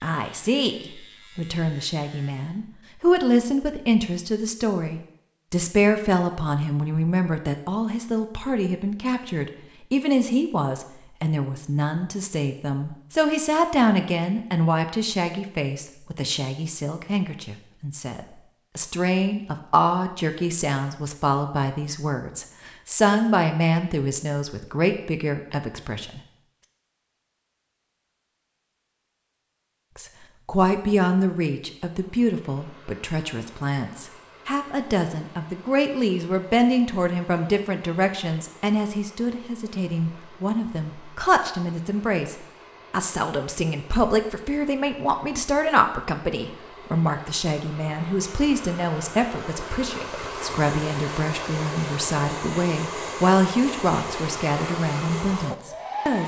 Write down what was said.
"I see," returned the Shaggy Man, who had listened with interest to the story. Despair fell upon him when he remembered that all his little party had been captured, even as he was, and there was none to save them. So he sat down again and wiped his shaggy face with a shaggy silk handkerchief, and said: A strain of odd, jerky sounds was followed by these words, sung by a man through his nose with great vigor of expression: Quite beyond the reach of the beautiful but treacherous plants, half a dozen of the great leaves were bending toward him from different directions, and as he stood hesitating, one of them clutched him in its embrace. "I seldom sing in public for fear they might want me to start an opera company," remarked the Shaggy Man, who was pleased to know his effort was appreciated. Scrubby underbrush grew on either side of the way, while huge rocks were scattered around in abundance.